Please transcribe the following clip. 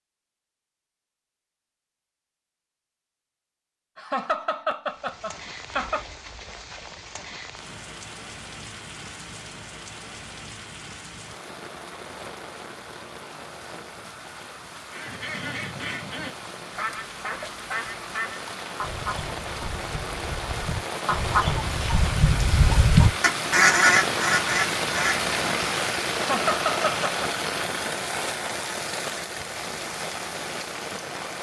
(no speech)